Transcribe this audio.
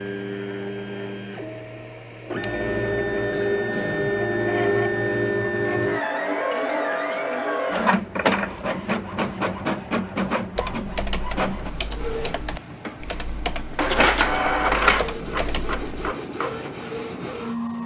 (no speech)